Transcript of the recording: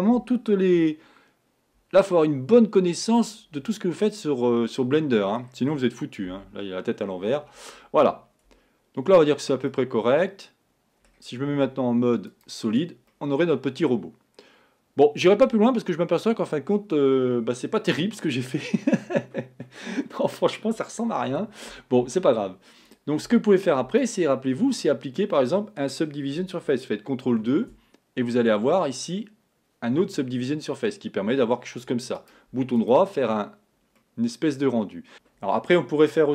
Vraiment là, il faut avoir une bonne connaissance de tout ce que vous faites sur Blender, hein. Sinon vous êtes foutu, hein. Là il y a la tête à l'envers. Voilà. Donc là on va dire que c'est à peu près correct. Si je me mets maintenant en mode solide, on aurait notre petit robot. Bon, j'irai pas plus loin parce que je m'aperçois qu'en fin de compte, c'est pas terrible ce que j'ai fait. Non, franchement, ça ressemble à rien. Bon, c'est pas grave. Donc, ce que vous pouvez faire après, c'est, rappelez-vous, c'est appliquer par exemple un Subdivision Surface. Faites CTRL 2 et vous allez avoir ici un autre Subdivision Surface qui permet d'avoir quelque chose comme ça. Bouton droit, faire une espèce de rendu. Alors après, on pourrait faire